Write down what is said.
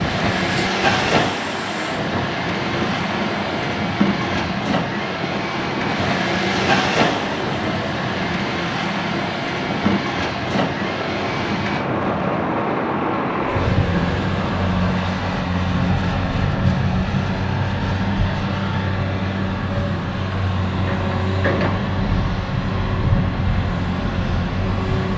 (no speech)